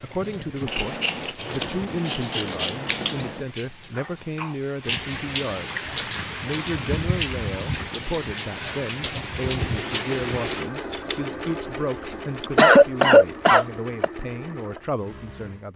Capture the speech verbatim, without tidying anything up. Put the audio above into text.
According to the report, the two infantry lines in the center never came nearer than eighty yards. Major General Leo reported that then, owing to severe losses, his troops broke and could not be rallied, going in the way of pain or trouble concerning others.